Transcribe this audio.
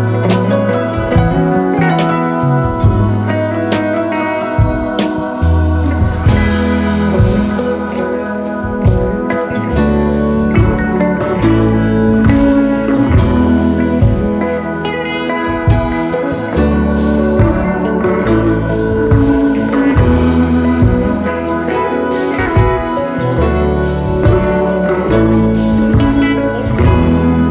(no speech)